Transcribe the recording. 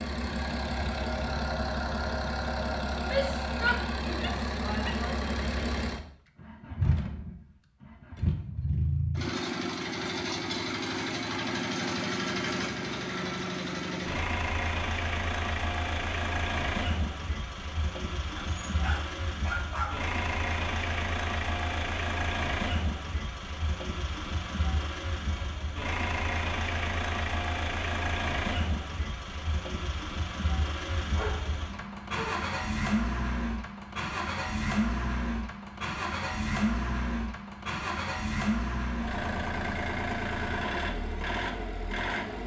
(no speech)